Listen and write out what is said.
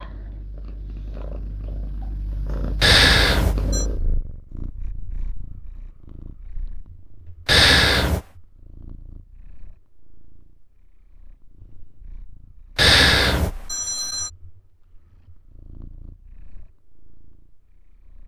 (no speech)